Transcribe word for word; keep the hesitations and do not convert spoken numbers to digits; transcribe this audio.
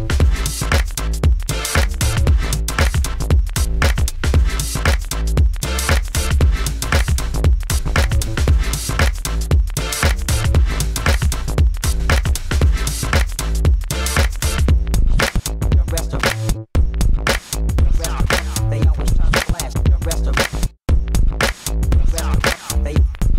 (no speech)